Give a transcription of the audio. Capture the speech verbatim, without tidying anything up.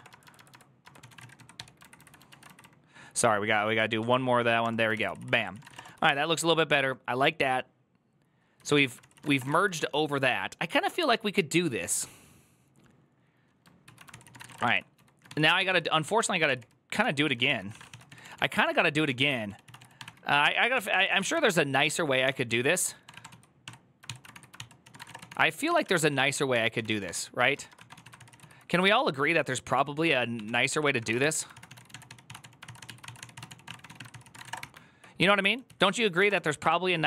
Sorry, we got we got to do one more of that one. There we go. Bam. All right, that looks a little bit better. I like that. So we've we've merged over that. I kind of feel like we could do this. All right. Now I got to, unfortunately, I got to kind of do it again. I kind of got to do it again. Uh, I, I got. I'm sure there's a nicer way I could do this. I feel like there's a nicer way I could do this, right? Can we all agree that there's probably a nicer way to do this? You know what I mean? Don't you agree that there's probably a